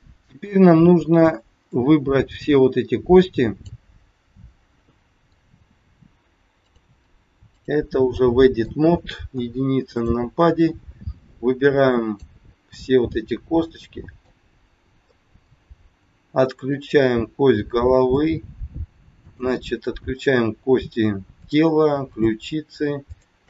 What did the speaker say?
Теперь нам нужно выбрать все вот эти кости. Это уже в Edit Mode, единица на нампаде. Выбираем все вот эти косточки. Отключаем кость головы. Значит, отключаем кости тела, ключицы,